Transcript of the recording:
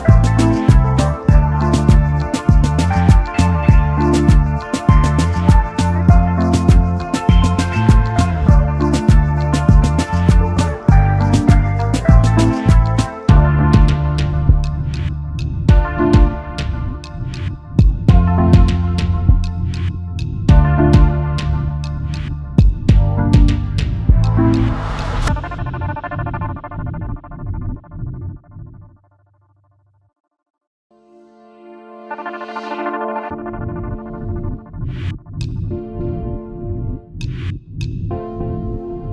(no speech)